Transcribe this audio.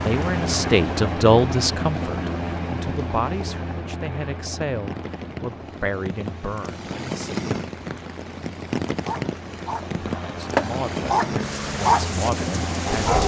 They were in a state of dull discomfort until the bodies from which they had exhaled were buried and burned in the sea. Once Maudlin, and